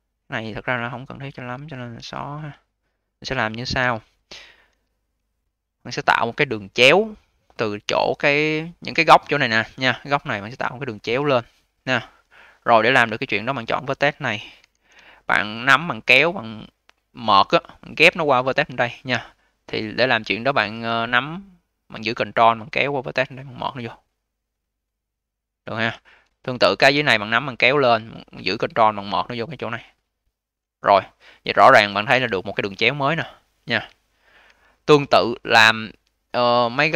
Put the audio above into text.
Này thật ra là không cần thiết cho lắm, cho nên là xóa ha. Mình sẽ làm như sau. Mình sẽ tạo một cái đường chéo từ chỗ những cái góc chỗ này nè nha. Góc này mình sẽ tạo một cái đường chéo lên nha. Rồi để làm được cái chuyện đó, bạn chọn vertex này, bạn nắm, bạn kéo, bạn mọt á, bạn ghép nó qua vertex đây nha. Thì để làm chuyện đó bạn nắm, bạn giữ Ctrl, bạn kéo qua vertex đây, bạn mọt nó vô. Được ha. Tương tự cái dưới này bạn nắm, bạn kéo lên, bạn giữ Ctrl, bạn mọt nó vô cái chỗ này. Rồi, vậy rõ ràng bạn thấy là được một cái đường chéo mới nè nha. Tương tự làm mấy